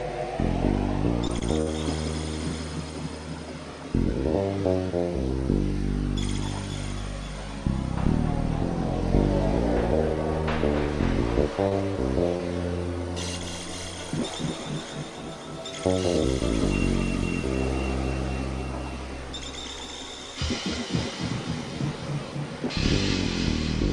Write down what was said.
(no speech)